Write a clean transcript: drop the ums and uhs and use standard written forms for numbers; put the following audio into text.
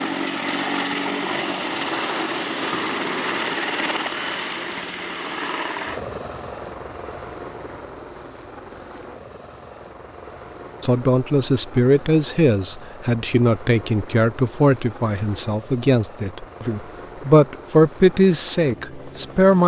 So dauntless a spirit as his had he not taken care to fortify himself against it. But for pity's sake, spare my